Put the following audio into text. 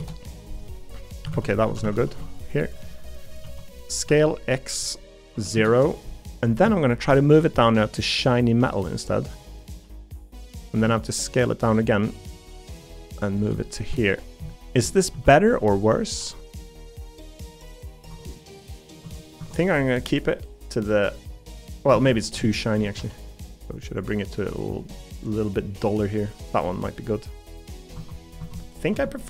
Okay, that was no good. Here. Scale X 0. And then I'm going to try to move it down now to shiny metal instead. And then I have to scale it down again and move it to here. Is this better or worse? I think I'm going to keep it to the... Well, maybe it's too shiny actually. So should I bring it to a little bit duller here? That one might be good. I think I prefer